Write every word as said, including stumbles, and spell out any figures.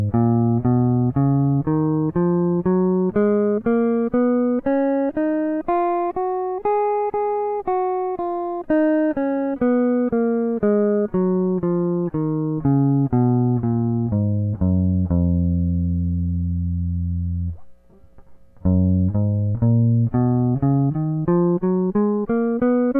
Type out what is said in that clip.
(no speech)